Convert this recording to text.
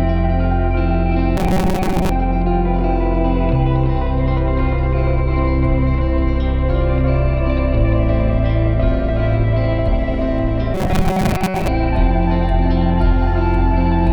(no speech)